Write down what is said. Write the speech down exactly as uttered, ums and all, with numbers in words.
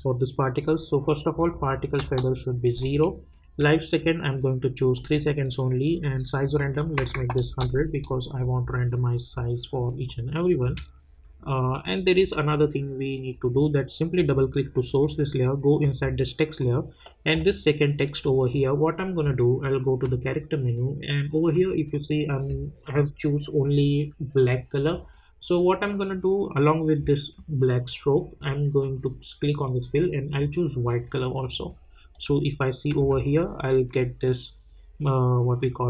for this particles. So first of all, particle feather should be zero. Life second, I'm going to choose three seconds only, and size random, let's make this one hundred because I want to randomize size for each and every one. Uh, and there is another thing we need to do, that simply double click to source this layer, go inside this text layer, and this second text over here, what I'm gonna do, I'll go to the character menu, and over here if you see I'm, I have choose only black color. So what I'm gonna do, along with this black stroke, I'm going to click on this fill and I'll choose white color also. So if I see over here, I'll get this uh, what we call